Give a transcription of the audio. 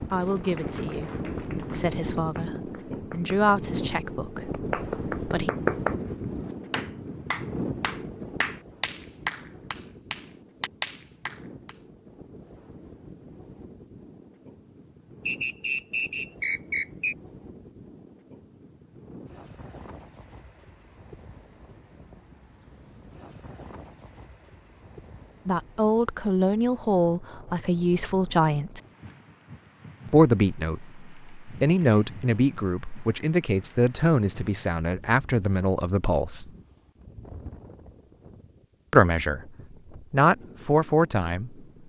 "I will give it to you," said his father, and drew out his check-book. But that old colonial hall like a youthful giant. For the beat note. Any note in a beat group which indicates that a tone is to be sounded after the middle of the pulse. Quarter measure. Not 4/4 time,